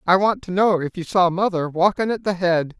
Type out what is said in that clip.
I want to know if you saw Mother walking at the head